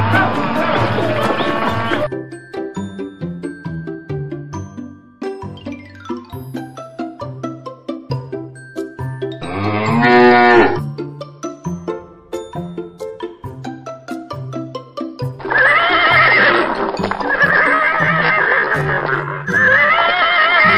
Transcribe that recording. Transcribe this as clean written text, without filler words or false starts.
(no speech)